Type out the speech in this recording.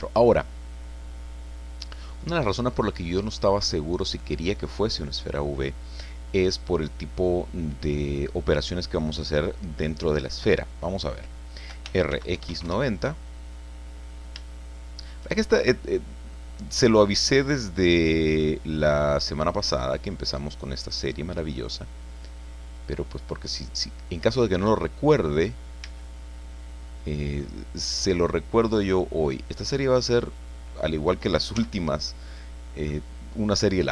Ahora, una de las razones por las que yo no estaba seguro si quería que fuese una esfera V es por el tipo de operaciones que vamos a hacer dentro de la esfera. Vamos a ver. RX90. Se lo avisé desde la semana pasada que empezamos con esta serie maravillosa. Pero pues porque si en caso de que no lo recuerde, se lo recuerdo yo hoy. Esta serie va a ser, al igual que las últimas, una serie larga.